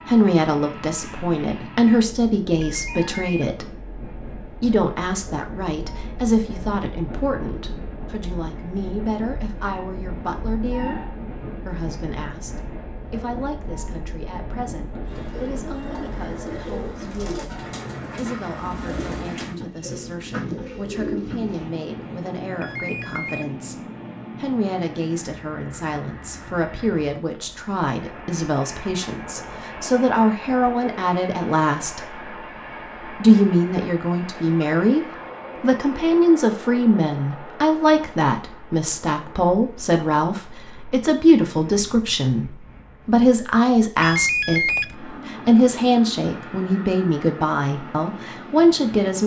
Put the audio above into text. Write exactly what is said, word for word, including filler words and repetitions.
Henrietta looked disappointed, and her steady gaze betrayed it. "You don't ask that right, as if you thought it important. Could you like me better if I were your butler, dear?" her husband asked. "If I like this country at present, it is only because it holds you." Isabel offered no answer to this assertion, which her companion made with an air of great confidence. Henrietta gazed at her in silence for a period which tried Isabel's patience, so that our heroine added at last, "Do you mean that you're going to be married?" "The companions of free men. I like that, Miss Stackpole," said Ralph. "It's a beautiful description." But his eyes asked it, and his handshake when he bade me good-bye. One should get as